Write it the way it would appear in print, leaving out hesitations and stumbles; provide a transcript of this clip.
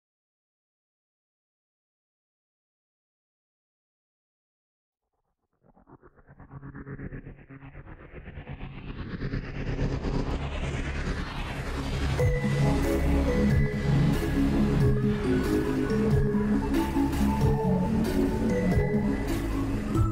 (no speech)